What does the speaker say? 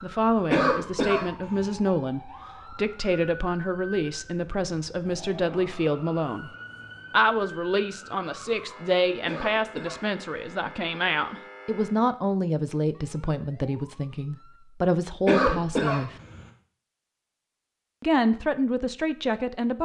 The following is the statement of Mrs. Nolan, dictated upon her release in the presence of Mr. Dudley Field Malone. I was released on the 6th day and passed the dispensary as I came out. It was not only of his late disappointment that he was thinking, but of his whole past life. Again threatened with a straitjacket and a